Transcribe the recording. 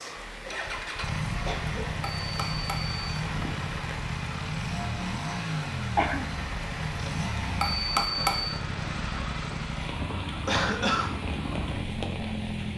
(no speech)